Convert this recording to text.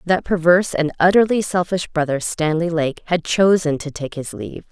that perverse and utterly selfish brother Stanley Lake had chosen to take his leave.